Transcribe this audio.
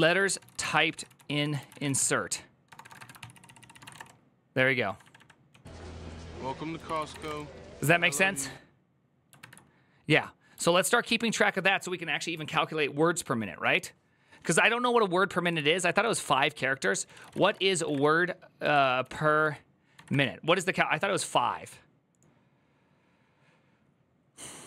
Letters typed in insert. There you go. Welcome to Costco. Does that make sense? Yeah. So let's start keeping track of that so we can actually even calculate words per minute, right? Because I don't know what a word per minute is. I thought it was 5 characters. What is a word per minute? What is the count? I thought it was 5.